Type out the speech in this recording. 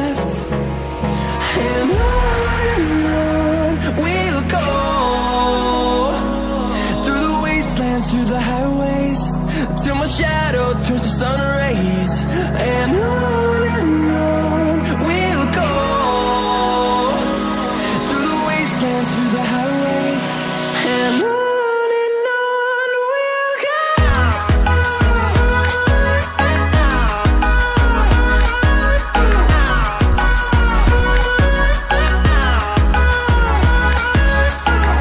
And on we'll go, through the wastelands, through the highways, till my shadow turns to sun rays. And on we'll go, through the wastelands, through the highways, and on.